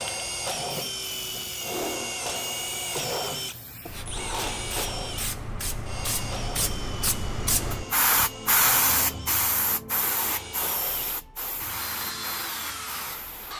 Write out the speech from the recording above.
(no speech)